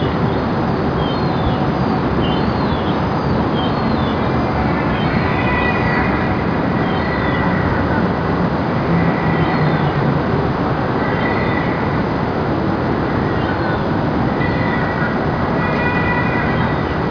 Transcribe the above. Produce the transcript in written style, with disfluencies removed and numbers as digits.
(no speech)